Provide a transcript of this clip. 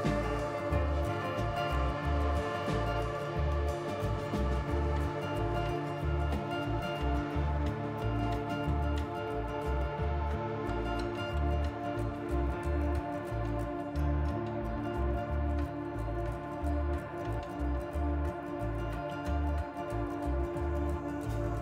(no speech)